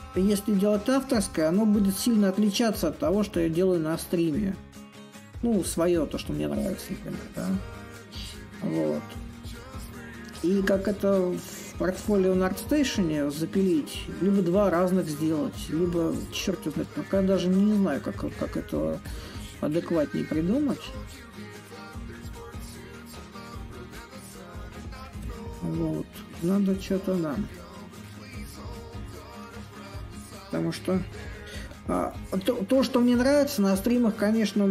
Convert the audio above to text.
Если делать авторское, оно будет сильно отличаться от того, что я делаю на стриме. Ну, свое, то, что мне нравится, например, да. Вот. И как это в портфолио на ArtStation запилить, либо 2 разных сделать, либо, черт знает, пока даже не знаю, как это адекватнее придумать. Вот. Надо что-то нам. Потому что то, что мне нравится на стримах, конечно,